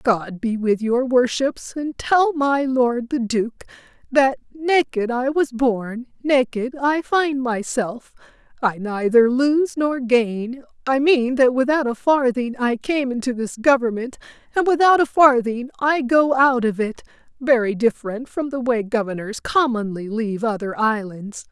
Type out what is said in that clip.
God be with your worships, and tell my lord the Duke that naked I was born, naked I find myself. I neither lose nor gain. I mean that without a farthing I came into this government, and without a farthing I go out of it, very different from the way governors commonly leave other islands.